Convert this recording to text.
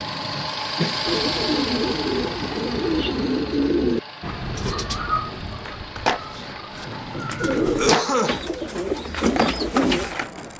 (no speech)